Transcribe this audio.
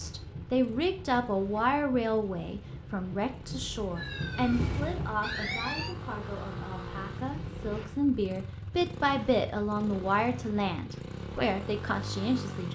They rigged up a wire railway from wreck to shore, and slid off a valuable cargo of alpaca, silks, and beer bit by bit along the wire to land, where they conscientiously